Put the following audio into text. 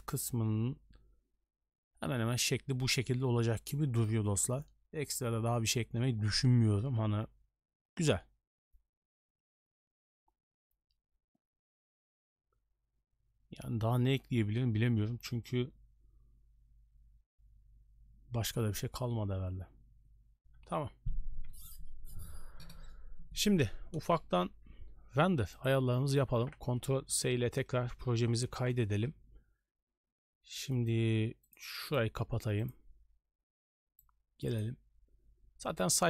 kısmının hemen hemen şekli bu şekilde olacak gibi duruyor dostlar. Ekstra da daha bir şey eklemeyi düşünmüyorum. Hani güzel. Yani daha ne ekleyebilirim bilemiyorum. Çünkü başka da bir şey kalmadı herhalde. Tamam. Şimdi ufaktan render ayarlarımızı yapalım. Ctrl+S ile tekrar projemizi kaydedelim. Şimdi şurayı kapatayım. Gelelim. Zaten